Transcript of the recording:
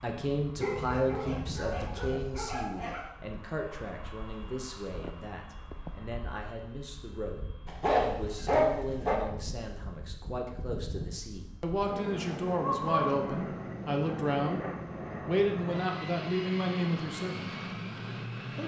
I came to piled heaps of decaying seaweed, and cart tracks running this way and that, and then I had missed the road, and was stumbling among sand hummocks quite close to the sea. I walked in as your door was wide open. I looked round, waited, and went out without leaving my name with your servant.